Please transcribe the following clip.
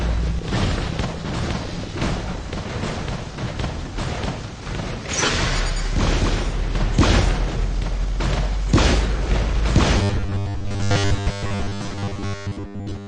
(no speech)